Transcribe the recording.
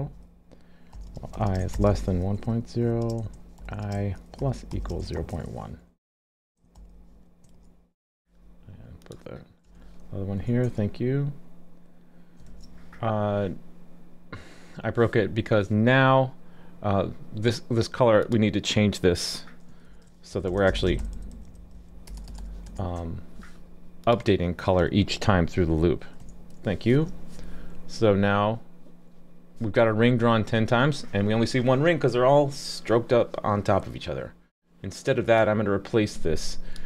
I is less than 1.0, I plus equals 0.1. And put the other one here, thank you. I broke it because now this color, we need to change this so that we're actually updating color each time through the loop. Thank you. So now we've got a ring drawn 10 times, and we only see one ring because they're all stroked up on top of each other. Instead of that, I'm going to replace this